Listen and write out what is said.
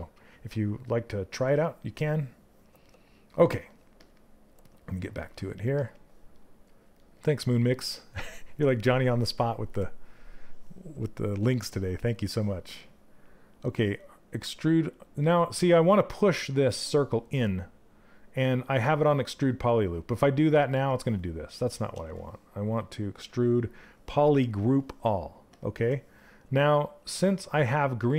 if you like to try it out, you can. Okay, let me get back to it here. Thanks, Moonmix. You're like Johnny on the spot with the links today. Thank you so much. Okay, extrude. Now, see, I want to push this circle in, and I have it on extrude polyloop. If I do that now, it's going to do this. That's not what I want. I want to extrude polygroup all. Okay. Now, since I have green